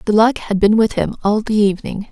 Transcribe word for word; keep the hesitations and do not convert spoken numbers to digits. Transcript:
The luck had been with him all the evening.